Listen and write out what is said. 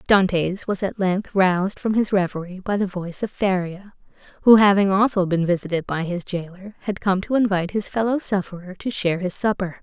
Dantes was at length roused from his reverie by the voice of Feria, who, having also been visited by his jailer, had come to invite his fellow sufferer to share his supper.